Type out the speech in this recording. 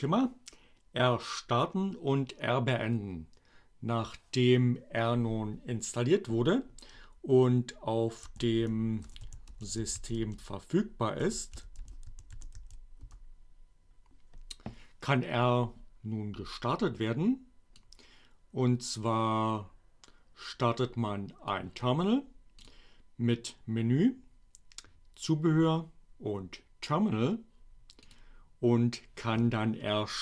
Schema R-Starten und R-Beenden. Nachdem R nun installiert wurde und auf dem System verfügbar ist, kann R nun gestartet werden. Und zwar startet man ein Terminal mit Menü, Zubehör und Terminal und kann dann R